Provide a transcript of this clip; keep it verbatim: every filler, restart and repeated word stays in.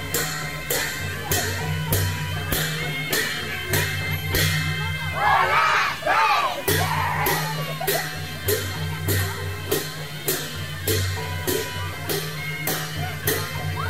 (no speech)